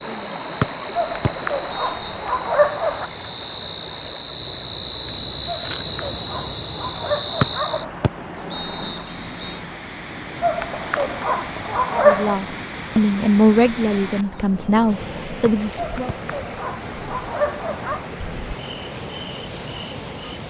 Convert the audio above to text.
I would laugh. And more regularly than it comes now. There was this